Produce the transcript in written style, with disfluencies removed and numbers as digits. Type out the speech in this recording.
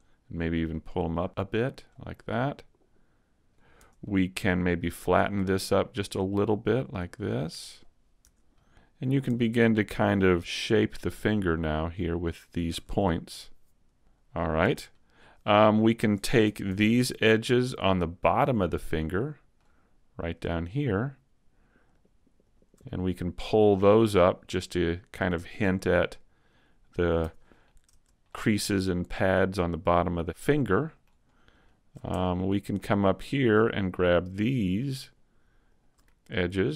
maybe even pull them up a bit like that. We can maybe flatten this up just a little bit like this. And you can begin to kind of shape the finger now here with these points. All right. We can take these edges on the bottom of the finger, right down here, and we can pull those up just to kind of hint at the creases and pads on the bottom of the finger. We can come up here and grab these edges